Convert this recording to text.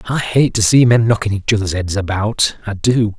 I hate to see men knocking each other's heads about, I do.